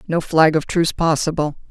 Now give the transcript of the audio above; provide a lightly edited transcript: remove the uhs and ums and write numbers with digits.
No flag of truce possible.